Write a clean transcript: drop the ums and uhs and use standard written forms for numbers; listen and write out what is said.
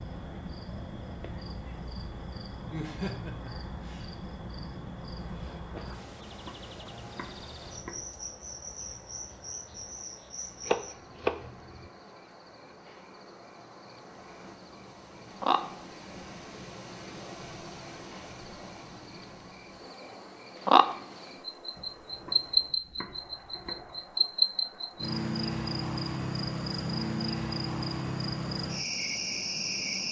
(no speech)